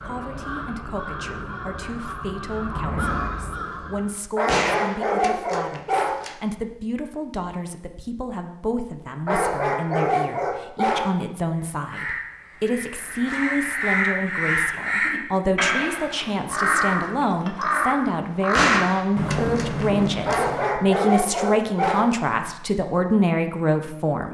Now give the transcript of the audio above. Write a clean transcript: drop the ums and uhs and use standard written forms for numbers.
Poverty and coquetry are two fatal counselors. One scolds and the other flatters, and the beautiful daughters of the people have both of them whispering in their ear, each on its own side. It is exceedingly slender and graceful, although trees that chance to stand alone send out very long, curved branches, making a striking contrast to the ordinary grove form.